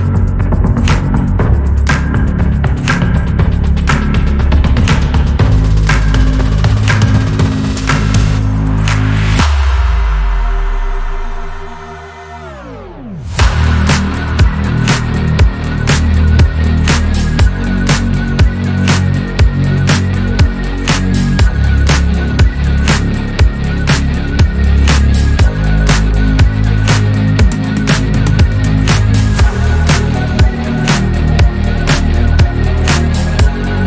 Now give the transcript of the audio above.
(no speech)